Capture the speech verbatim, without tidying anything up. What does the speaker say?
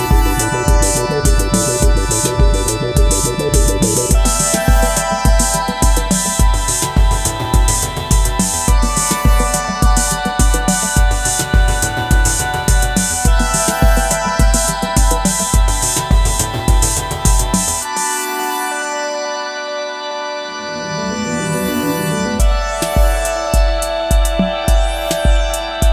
(no speech)